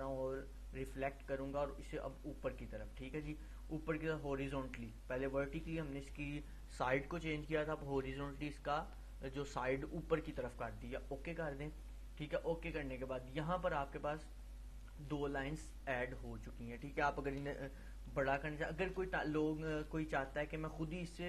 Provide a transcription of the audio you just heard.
और रिफ्लेक्ट करूंगा और इसे अब ऊपर की तरफ, ठीक है जी, ऊपर की तरफ हॉरिजॉन्टली। पहले वर्टिकली हमने इसकी साइड को चेंज किया था, अब हॉरिजॉन्टली इसका जो साइड ऊपर की तरफ कर दिया। ओके कर दें, ठीक है। ओके करने के बाद यहाँ पर आपके पास 2 लाइंस ऐड हो चुकी हैं, ठीक है। आप अगर इन्हें बड़ा करना, अगर कोई लोग कोई चाहता है कि मैं खुद ही इससे